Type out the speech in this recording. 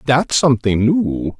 That's something new.